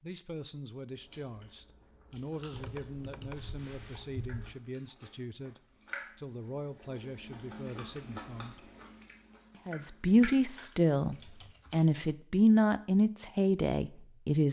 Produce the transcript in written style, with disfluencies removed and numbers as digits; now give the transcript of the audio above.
These persons were discharged, and orders were given that no similar proceeding should be instituted till the royal pleasure should be further signified. Has beauty still, and if it be not in its heyday, it is